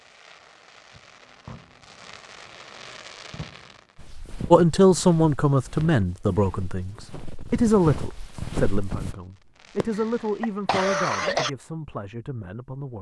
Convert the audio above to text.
But until someone cometh to mend the broken things. It is a little, said Limpang Tung. It is a little even for a god to give some pleasure to men upon the world.